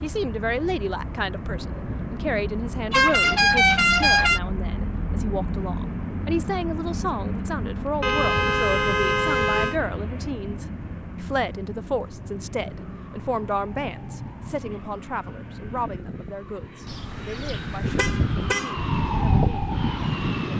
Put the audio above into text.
He seemed a very ladylike kind of person, and carried in his hand a rose of which he smelled now and then as he walked along, and he sang a little song that sounded for all the world as though it were being sung by a girl in her teens. He fled into the forests instead, and formed armed bands, setting upon travellers and robbing them of their goods, and they lived by shooting from the sea, never gaining anything.